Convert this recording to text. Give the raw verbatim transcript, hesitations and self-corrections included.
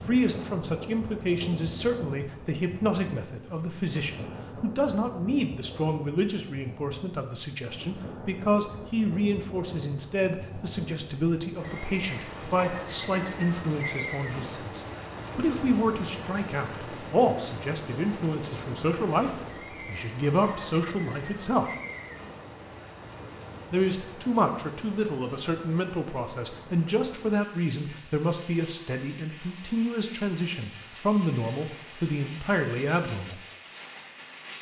Freest from such implications is certainly the hypnotic method of the physician, who does not need the strong religious reinforcement of the suggestion because he reinforces instead the suggestibility of the patient by slight influences on his sense. But if we were to strike out all suggestive influences from social life, we should give up social life itself. There is too much or too little of a certain mental process, and just for that reason there must be a steady and continuous transition from the normal to the entirely abnormal.